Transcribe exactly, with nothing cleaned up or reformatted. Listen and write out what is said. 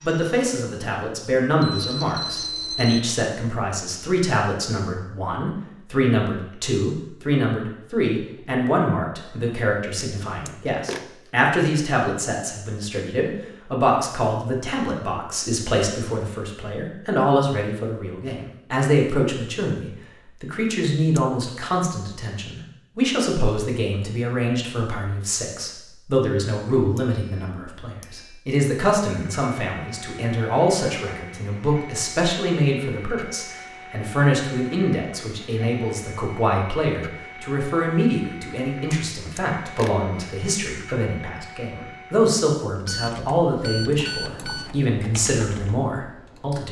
but the faces of the tablets bear numbers or marks, and each set comprises three tablets numbered one, three numbered two, three numbered three, and one marked with a character signifying guess. After these tablet sets have been distributed, a box called the tablet box is placed before the first player, and all is ready for the real game. As they approach maturity, the creatures need almost constant attention. We shall suppose the game to be arranged for a party of six, though there is no rule limiting the number of players. It is the custom in some families to enter all such records in a book especially made for the purpose, and furnished with an index which enables the Kokwai player to refer immediately to any interesting fact belonging to the history of any past game. Those silkworms have all that they wish for, even considerably more: altitude.